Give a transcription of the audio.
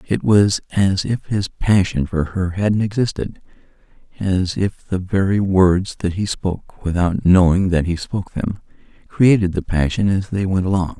It was as if his passion for her hadn't existed, as if the very words that he spoke, without knowing that he spoke them, created the passion as they went along.